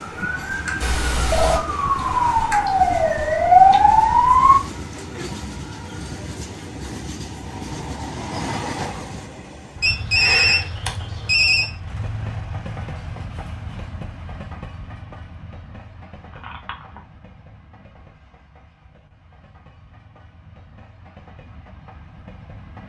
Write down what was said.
(no speech)